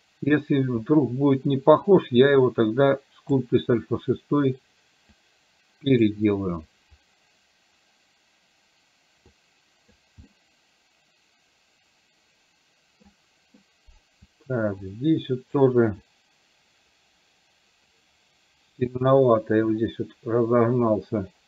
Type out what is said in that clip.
Если вдруг будет не похож, я его тогда Sculptris Alpha 6 переделаю. Так, здесь вот тоже темновато. Я вот здесь вот разогнался